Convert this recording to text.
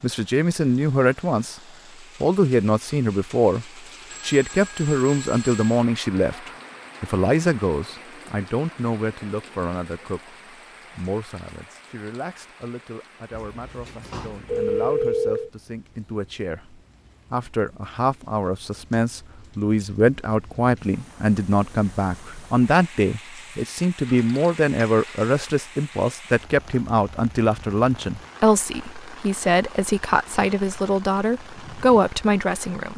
Mr. Jamieson knew her at once, although he had not seen her before. She had kept to her rooms until the morning she left. If Eliza goes, I don't know where to look for another cook. More silence. She relaxed a little at our matter-of-fact tone and allowed herself to sink into a chair. After a half hour of suspense, Louise went out quietly and did not come back. On that day, it seemed to be more than ever a restless impulse that kept him out until after luncheon. Elsie, he said as he caught sight of his little daughter, go up to my dressing room.